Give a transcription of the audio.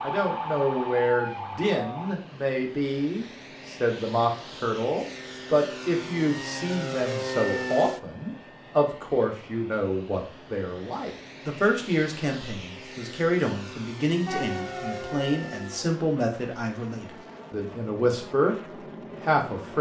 I don't know where Din may be, said the Mock Turtle, but if you've seen them so often, of course you know what they're like. The first year's campaign was carried on from beginning to end in the plain and simple method I related. In a whisper, half afraid.